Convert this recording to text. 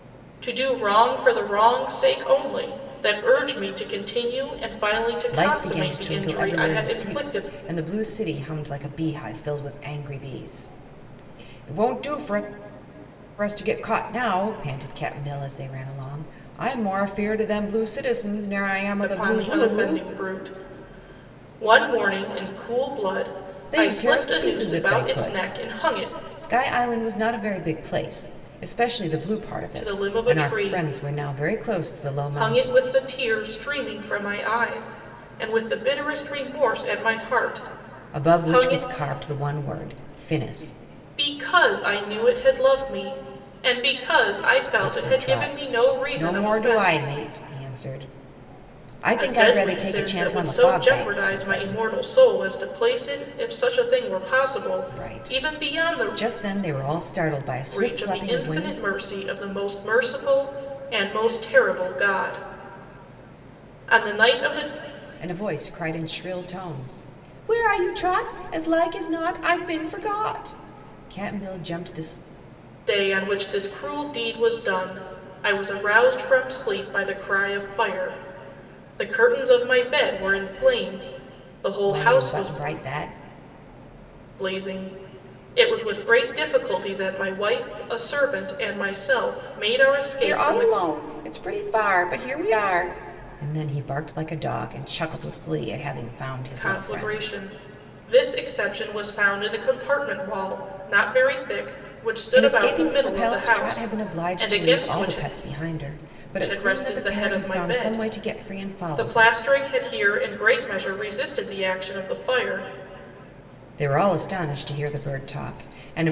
To do wrong for the wrong's sake only, that urged me to continue and finally to consummate the injury I had inflicted. And the blue city hummed like a beehive filled with angry bees. "It won't do for us to get caught now," panted Cap'n Bill as they ran along. "I'm more afeard of them blue citizens nor I am of the blue unoffending brute. One morning, in cool blood, I slipped a noose about its neck and hung it. Sky Island was not a very big place, especially the blue part of it, to the limb of a tree, and our friends were now very close to the low mountain. Hung it with the tears streaming from my eyes, and with the bitterest remorse at my heart, above which was carved the one word, Finis. Because I knew it had loved me, and because I felt it had given me no reason of offense. "No more do I, mate," he answered. "I think I'd rather take a chance on the fog bank." So jeopardize my immortal soul as to place it, if such a thing were possible, even beyond the just then they were all startled by a swift flapping of wings. Infinite mercy of the most merciful and most terrible God. On the night of the... And a voice cried in shrill tones, "Where are you, Trot? As like as not, I've been forgot." Cap'n Bill jumped this day on which this cruel deed was done. I was aroused from sleep by the cry of fire. The curtains of my bed were in flames. The whole house was blazing. It was with great difficulty that my wife, a servant, and myself made our escape. "You're all alone. It's pretty far, but here we are." And then he barked like a dog and chuckled with glee at having found his conflagration. This exception was found in a compartment wall, not very thick, which stood about the middle of the house, Trot had been obliged to leave all the pets behind her, but it seemed that the parrot had found some way to get free and follow. The plastering had here in great measure resisted the action of the fire. They were all astonished to hear the bird talk, and